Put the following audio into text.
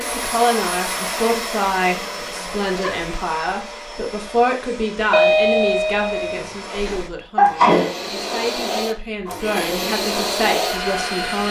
Colour knife to fortify splendid empire, but before it could be done, enemies gathered against his eagles at home. His faith in European throne had to forsake his Western colony.